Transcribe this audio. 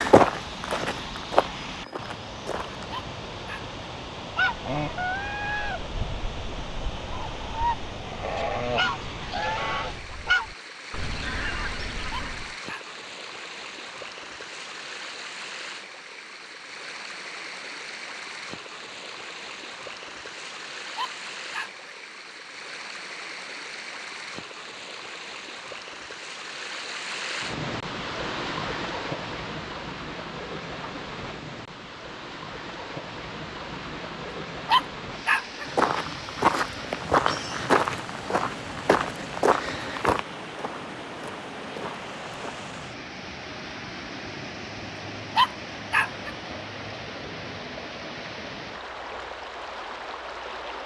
(no speech)